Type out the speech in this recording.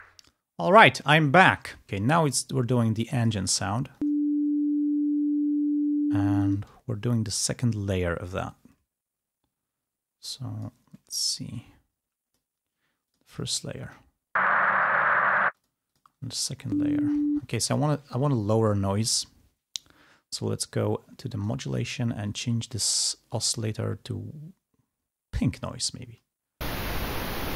All right, I'm back. Okay, now we're doing the engine sound. And we're doing the second layer of that. So let's see. First layer. And the second layer. Okay, so I want to lower noise. So let's go to the modulation and change this oscillator to pink noise maybe.